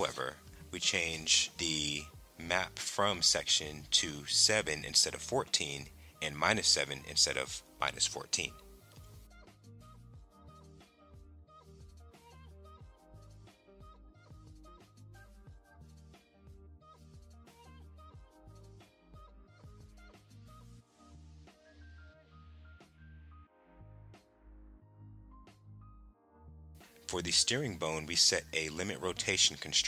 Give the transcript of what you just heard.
However, we change the map from section to 7 instead of 14 and -7 instead of -14. For the steering bone, we set a limit rotation constraint